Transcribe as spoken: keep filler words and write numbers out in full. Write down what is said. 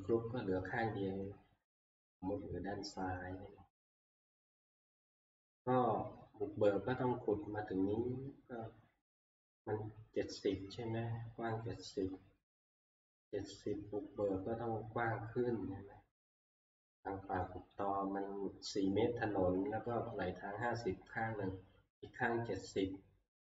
คลุกก็เหลือข้างเดียวมุดเหลือด้านซ้ายก็บุกเบิกก็ต้องขุดมาถึงนี้ก็มันเจ็ดสิบใช่ไหมกว้างเจ็ดสิบเจ็ดสิบบุกเบิกก็ต้องกว้างขึ้นใช่ไหมทางป่าขุดตอมันสี่เมตรถนนแล้วก็ไหลทางห้าสิบข้างหนึ่งอีกข้างเจ็ดสิบ